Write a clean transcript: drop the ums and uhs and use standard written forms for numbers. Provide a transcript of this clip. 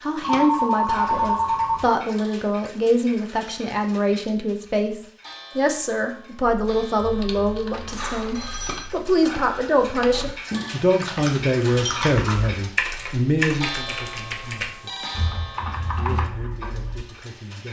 "How handsome my papa is!" thought the little girl, gazing with affectionate admiration into his face. "Yes, sir," replied the little fellow in a low, reluctant tone; "but please, papa, don't punish him." The dogs found the day work terribly heavy, and Meares and Thunderfoot and Mouse Mouse there wasn't going to be enough difficulty in getting